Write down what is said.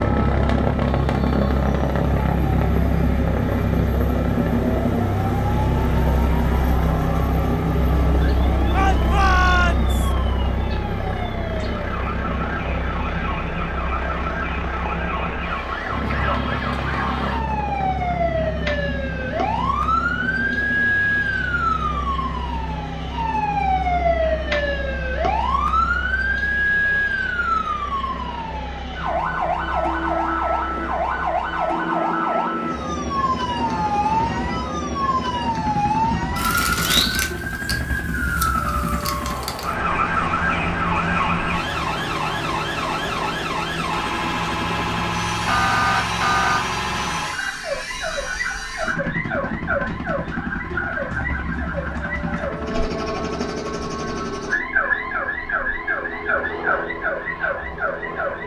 (no speech)